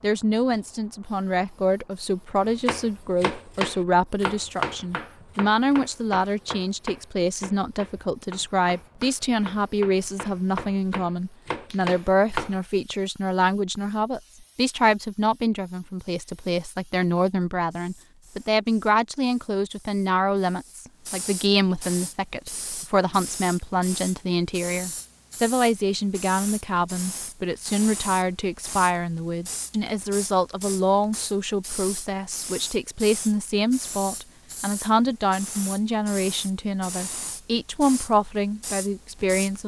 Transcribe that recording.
There is no instance upon record of so prodigious a growth or so rapid a destruction. The manner in which the latter change takes place is not difficult to describe. These two unhappy races have nothing in common, neither birth, nor features, nor language, nor habits. These tribes have not been driven from place to place like their northern brethren, but they have been gradually enclosed within narrow limits, like the game within the thicket, before the huntsmen plunge into the interior. Civilization began in the cabins, but it soon retired to expire in the woods, and it is the result of a long social process which takes place in the same spot and is handed down from one generation to another, each one profiting by the experience of